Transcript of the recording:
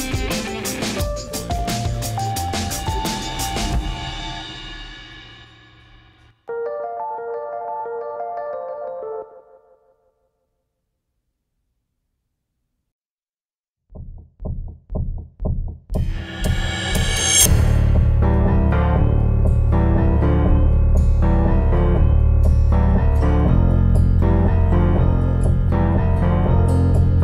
(no speech)